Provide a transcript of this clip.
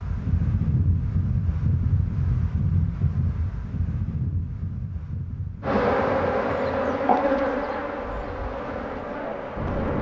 (no speech)